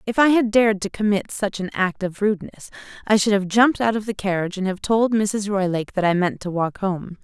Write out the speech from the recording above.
If I had dared to commit such an act of rudeness, I should have jumped out of the carriage and have told Mrs. Roylake that I meant to walk home.